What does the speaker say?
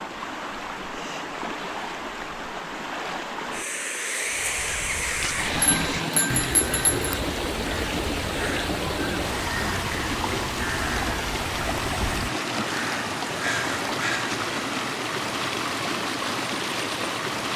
(no speech)